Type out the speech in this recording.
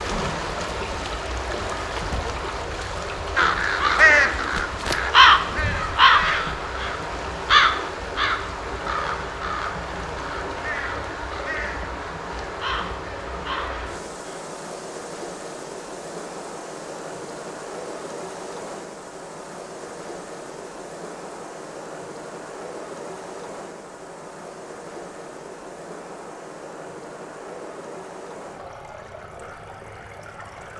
(no speech)